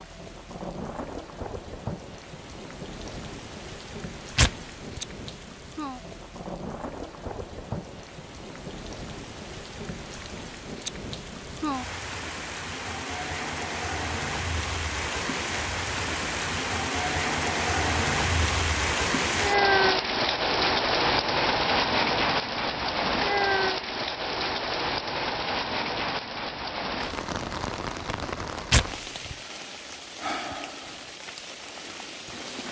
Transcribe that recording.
(no speech)